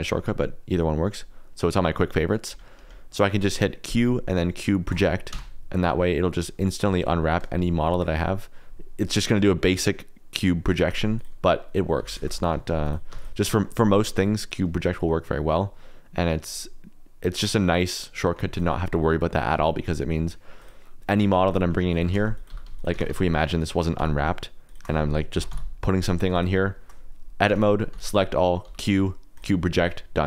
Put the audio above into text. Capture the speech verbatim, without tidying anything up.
a shortcut, but either one works. So it's on my quick favorites. So I can just hit Q and then cube project, and that way it'll just instantly unwrap any model that I have. It's just going to do a basic cube projection, but it works. It's not uh, just for for most things, cube project will work very well, and it's it's just a nice shortcut to not have to worry about that at all, because it means any model that I'm bringing in here, like if we imagine this wasn't unwrapped and I'm like just putting something on here, edit mode, select all, Q, cube project, done.